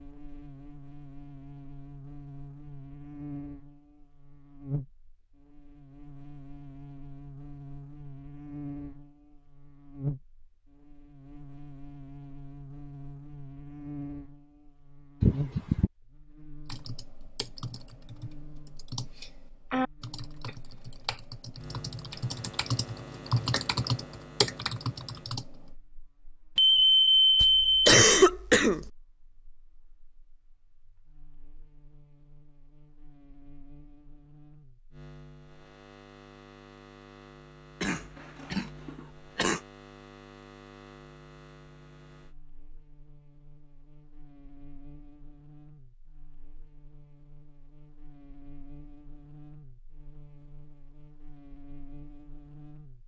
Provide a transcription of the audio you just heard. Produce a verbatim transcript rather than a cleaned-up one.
(no speech)